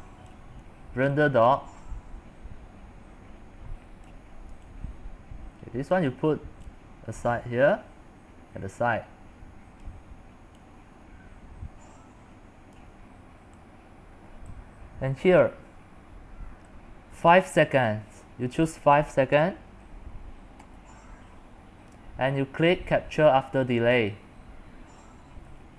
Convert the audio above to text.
render dot. Okay, this one you put aside here, at the side. And here, 5 seconds. You choose 5 seconds. And you click capture after delay.